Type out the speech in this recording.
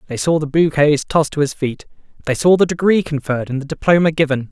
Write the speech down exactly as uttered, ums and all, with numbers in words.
They saw the bouquets tossed to his feet. They saw the degree conferred and the diploma given.